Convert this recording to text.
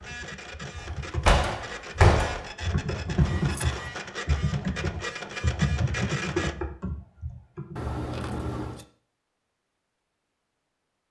(no speech)